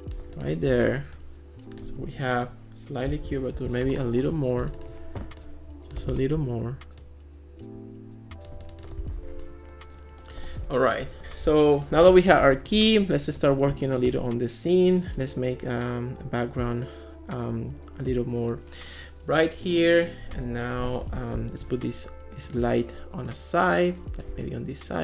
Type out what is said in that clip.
right there. So we have slightly curvature, maybe a little more, just a little more. All right, so now that we have our key, let's start working a little on the scene. Let's make a background a little more bright here. And now let's put this light on a side, maybe on this side.